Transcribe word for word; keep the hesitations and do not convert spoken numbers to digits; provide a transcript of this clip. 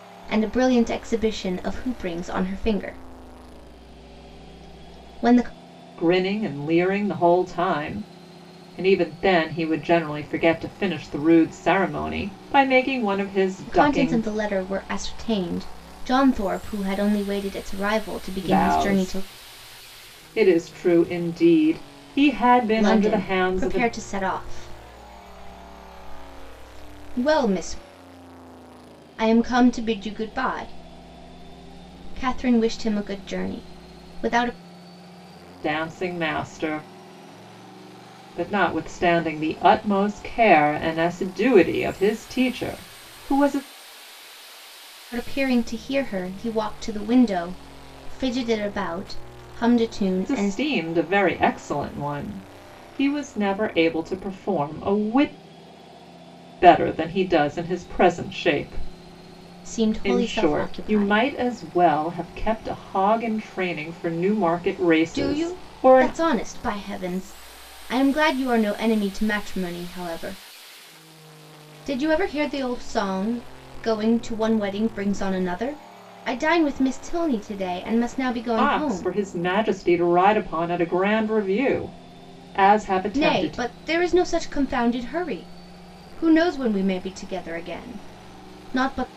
and a brilliant exhibition of hoop rings on her finger. When the grinning and leering the whole time, and even then he would generally forget to finish the rude ceremony by making one of his the contents of the letter were ascertained, John Thorpe, who had only waited its arrival to begin vows. his journey to It is true indeed. He had been London, under the hands prepared of prepared to set off. Well, Miss, I am come to bid you good-bye. Catherine wished him a good journey, without a dancing master. But notwithstanding the utmost care and assiduity of his teacher, who was a appearing to hear her, he walked to the window, fidgeted about, hummed a tune, and esteemed a very excellent one. He was never able to perform a whit better than he does in his present shape. Seemed wholly in short, you might as well have kept a hog in training for Newmarket races. Do you? Or That's honest, by heavens. I am glad you are no enemy to matrimony, however. Did you ever hear the old song, "Going to one wedding brings on another"? I dine with Miss Tilney today, and must now be going Ox home. for his Majesty to ride upon at a grand review, as have attempted. Nay, but there is no such confounded hurry. Who knows when we may be together again? Not but